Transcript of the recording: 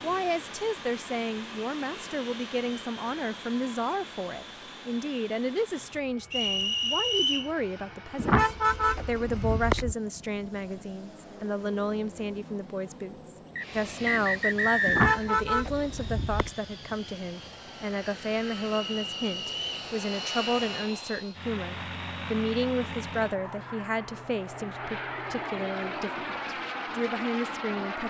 Why, as 'tis they're saying, your master will be getting some honor from the Tsar for it. Indeed, and it is a strange thing. Why need you worry about the peasants? There were the bulrushes and the Strand magazines, and the linoleum sandy from the boys' boots. Just now, when Levin, under the influence of the thoughts that had come to him, and Agafea Mihalovna's hint, was in a troubled and uncertain humor, the meeting with his brother that he had to face seemed particularly difficult. He drew behind the screen and